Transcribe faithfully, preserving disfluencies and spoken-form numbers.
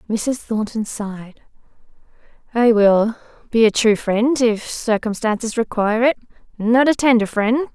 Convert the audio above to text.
Missus Thornton sighed. "I will be a true friend if circumstances require it. Not a tender friend,